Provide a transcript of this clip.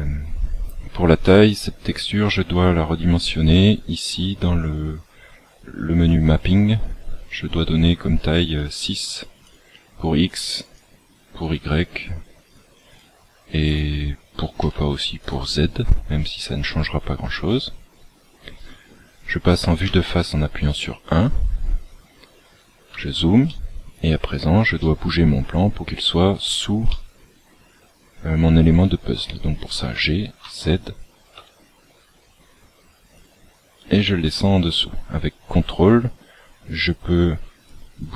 Pour la taille, cette texture, je dois la redimensionner ici dans le menu mapping. Je dois donner comme taille 6 pour X, pour Y, et pourquoi pas aussi pour Z, même si ça ne changera pas grand chose. Je passe en vue de face en appuyant sur 1, je zoome, et à présent je dois bouger mon plan pour qu'il soit sous mon élément de puzzle. Donc pour ça G, Z, et je le descends en dessous. Avec CTRL, je peux